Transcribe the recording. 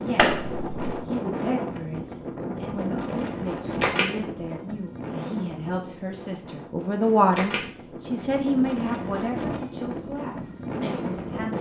Yes, he would beg for it. And when the old witch who lived there knew that he had helped her sister over the water, she said he might have whatever he chose to ask. And Mrs. Hansen